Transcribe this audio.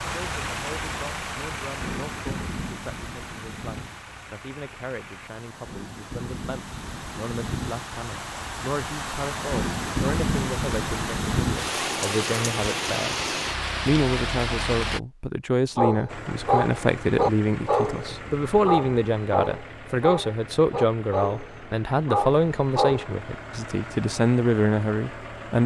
That's even a carrot with shining couples, resplendent lamps, an ornamented glass panel, nor a huge parasol, nor anything whatever to make the video, as they generally have it there. Lena was a trifle sorrowful, but the joyous Lena was quite unaffected at leaving Iquitos. But before leaving the Jangada, Fregoso had sought Joam Garral and had the following conversation with him. To descend the river in a hurry,